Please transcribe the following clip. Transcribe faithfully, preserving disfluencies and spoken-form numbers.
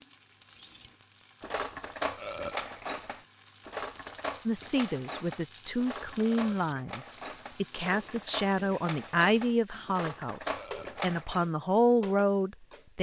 The cedars with its two clean lines, it casts its shadow on the ivy of Holly House, and upon the whole road.